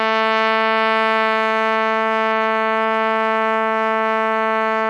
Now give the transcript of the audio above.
(no speech)